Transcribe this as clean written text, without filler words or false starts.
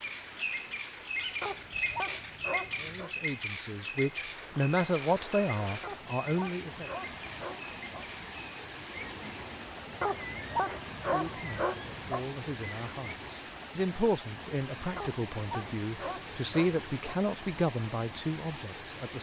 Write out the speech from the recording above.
Various agencies which, no matter what they are only effective. We count all that is in our hearts. It is important, in a practical point of view, to see that we cannot be governed by two objects at the